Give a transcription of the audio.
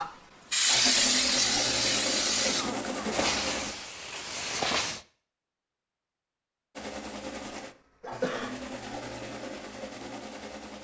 (no speech)